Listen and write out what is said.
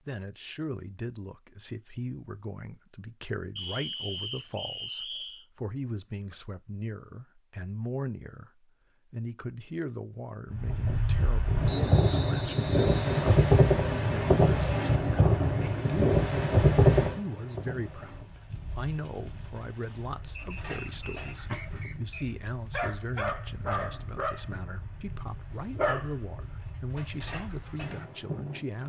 Then it surely did look as if he were going to be carried right over the falls, for he was being swept nearer and more near, and he could hear the water making a terrible horrible splashing sound. His name was Mr. Cock-a-Doodle. He was very proud. I know, for I've read lots of fairy stories. You see, Alice was very much in earnest about this matter. She popped right out of the water, and when she saw the 3 duck children, she asked